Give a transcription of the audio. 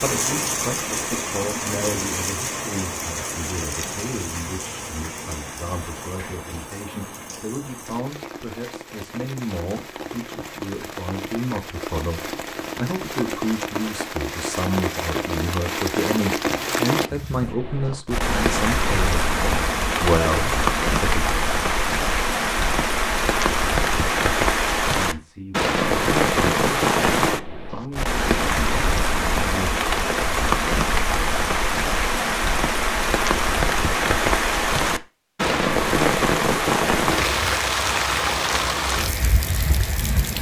But it's difficult knowing the history of the cave in which you found this work of imitation. There will be found, perhaps, as many more, which we are trying not to follow. I hope it will prove useful to some without being hurt with the enemy, and that my openness will find some favor. Well, see